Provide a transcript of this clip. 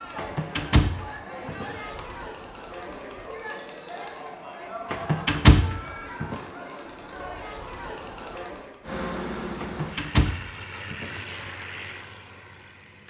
(no speech)